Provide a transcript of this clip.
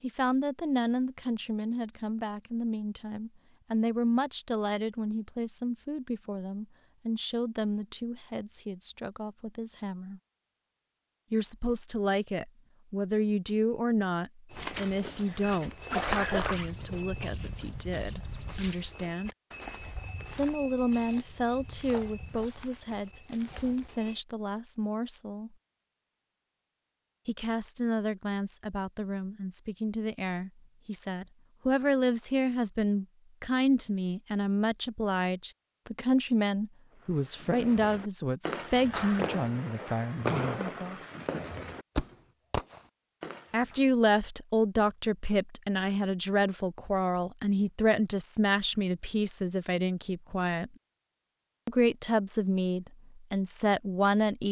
He found that the nun and the countryman had come back in the meantime, and they were much delighted when he placed some food before them, and showed them the 2 heads he had struck off with his hammer. "You're supposed to like it, whether you do or not, and if you don't, the proper thing is to look as if you did. Understand?" Then the little man fell to with both his heads, and soon finished the last morsel. He cast another glance about the room, and speaking to the air, he said, "Whoever lives here has been kind to me, and I'm much obliged." The countryman, who was frightened out of his wits, begged him to join near the fire and warm himself. "After you left, old Dr. Pipt and I had a dreadful quarrel, and he threatened to smash me to pieces if I didn't keep quiet." 2 great tubs of mead, and set one at